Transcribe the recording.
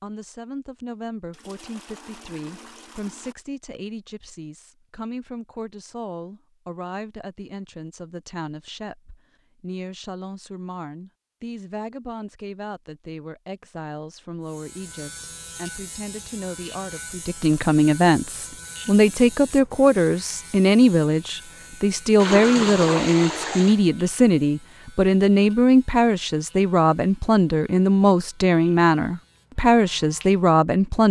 On the 7th of November 1453, from 60 to 80 gypsies, coming from Court de Sol, arrived at the entrance of the town of Cheppes, near Chalon-sur-Marne. These vagabonds gave out that they were exiles from Lower Egypt and pretended to know the art of predicting coming events. When they take up their quarters in any village, they steal very little in its immediate vicinity, but in the neighboring parishes they rob and plunder in the most daring manner.